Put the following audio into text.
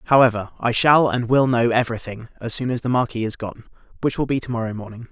However, I shall and will know everything as soon as the Marquis is gone, which will be tomorrow morning.